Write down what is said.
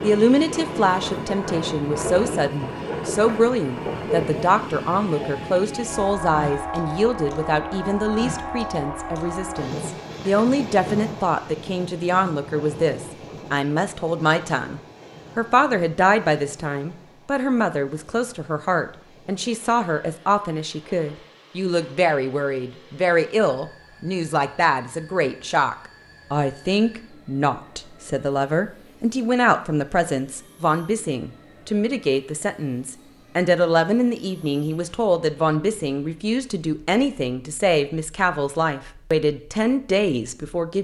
The illuminative flash of temptation was so sudden, so brilliant, that the doctor onlooker closed his soul's eyes and yielded without even the least pretense of resistance. The only definite thought that came to the onlooker was this: I must hold my tongue. Her father had died by this time, but her mother was close to her heart, and she saw her as often as she could. You look very worried, very ill. News like that is a great shock. I think not, said the lover, and he went out from the presence, von Bissing, to mitigate the sentence, and at 11 in the evening he was told that von Bissing refused to do anything to save Miss Cavell's life. Waited 10 days before giving